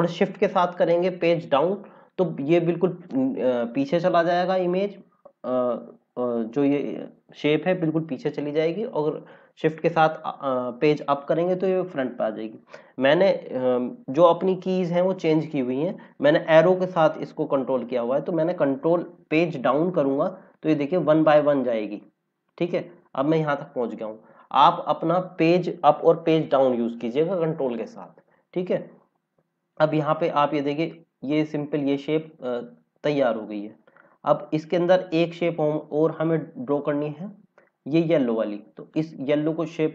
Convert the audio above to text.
और शिफ्ट के साथ करेंगे पेज डाउन तो ये बिल्कुल पीछे चला जाएगा इमेज, जो ये शेप है बिल्कुल पीछे चली जाएगी। और शिफ्ट के साथ पेज अप करेंगे तो ये फ्रंट पे आ जाएगी। मैंने जो अपनी कीज हैं वो चेंज की हुई हैं, मैंने एरो के साथ इसको कंट्रोल किया हुआ है। तो मैंने कंट्रोल पेज डाउन करूंगा तो ये देखिए 1 बाय 1 जाएगी, ठीक है। अब मैं यहाँ तक पहुंच गया हूँ। आप अपना पेज अप और पेज डाउन यूज कीजिएगा कंट्रोल के साथ, ठीक है। अब यहाँ पे आप ये देखिए ये सिंपल ये शेप तैयार हो गई है। अब इसके अंदर एक शेप और हमें ड्रॉ करनी है, ये येलो वाली। तो इस येलो को शेप